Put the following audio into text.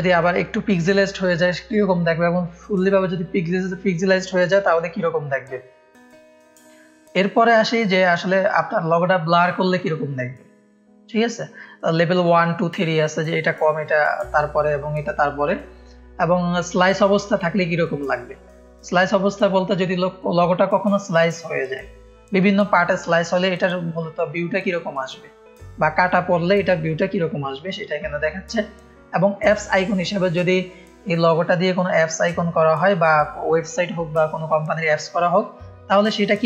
যদি আবার একটু পিক্সেলাইজড হয়ে যায় কিরকম দেখবে, এবং ফুললি ভাবে যদি পিক্সেলাইজড হয়ে যায় তাহলে কিরকম দেখবে। এরপরে আসি যে আসলে আপনার লোগোটা ব্লার করলে কিরকম দেখবে। ঠিক আছে, লেভেল 1 2 3 আছে যে এটা কম, এটা তারপরে এবং এটা তারপরে, এবং স্লাইস অবস্থা থাকলে কিরকম লাগবে। স্লাইস অবস্থা বলতে যদি লোগোটা কখনো স্লাইস হয়ে যায়, বিভিন্ন পার্টে স্লাইস হলে এটার মূলত ভিউটা কিরকম আসবে, বা কাটা পড়লে এটা ভিউটা কিরকম আসবে সেটা এখানে দেখাচ্ছে। এবং অ্যাপস আইকন হিসেবে যদি এই লোগোটা দিয়ে কোনো অ্যাপস আইকন করা হয় বা ওয়েবসাইট হোক বা কোনো কোম্পানির অ্যাপস করা হোক তাহলে সেটা